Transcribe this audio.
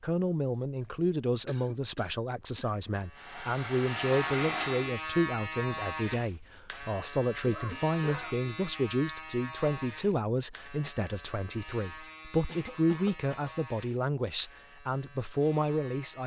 Colonel Milman included us among the special exercise men, and we enjoyed the luxury of 2 outings every day, our solitary confinement being thus reduced to 22 hours instead of 23. But it grew weaker as the body languished, and before my release